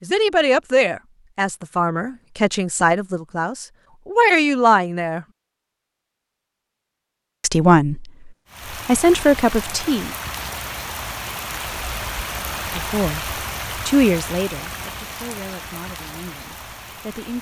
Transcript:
"Is anybody up there?" asked the farmer, catching sight of Little Klaus. "Why are you lying there?" 61. I sent for a cup of tea. 4. 2 years later, it's a so rare commodity in England that the